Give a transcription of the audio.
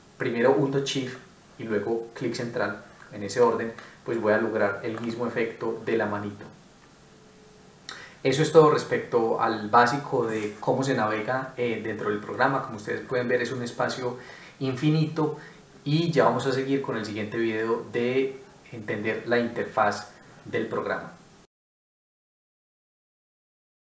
primero hundo Shift y luego clic central, en ese orden, pues voy a lograr el mismo efecto de la manito. Eso es todo respecto al básico de cómo se navega dentro del programa. Como ustedes pueden ver, es un espacio infinito y ya vamos a seguir con el siguiente video de entender la interfaz del programa.